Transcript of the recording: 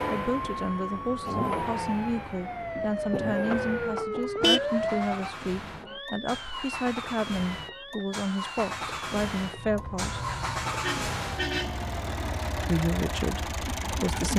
I built it under the horses of a passing vehicle, down some turnings and passages, out into another street, and up beside a cabman who was on his box, riding a fare past. For you, Richard, was the